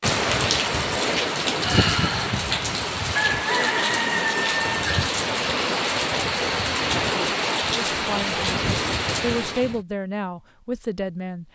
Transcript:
This flying creatures! They were stabled there now, with the dead man.